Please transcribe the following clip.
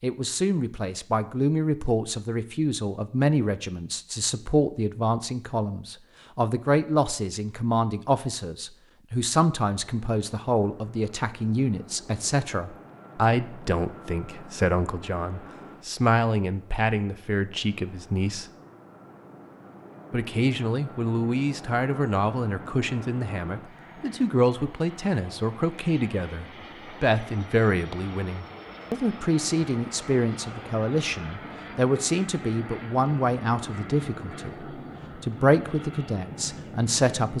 it was soon replaced by gloomy reports of the refusal of many regiments to support the advancing columns, of the great losses in commanding officers, who sometimes composed the whole of the attacking units, etc. "I don't think," said Uncle John, smiling and patting the fair cheek of his niece. But occasionally, when Louise tired of her novel and her cushions in the hammock, the two girls would play tennis or croquet together, Beth invariably winning. In the preceding experience of the coalition, there would seem to be but one way out of the difficulty: to break with the cadets and set up a